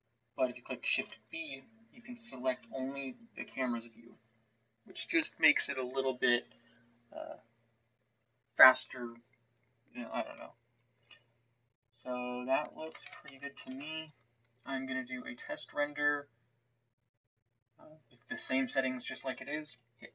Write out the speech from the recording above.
but if you click Shift B, you can select only the camera's view, which just makes it a little bit faster. I don't know. So that looks pretty good to me. I'm going to do a test render with the same settings just like it is. Hit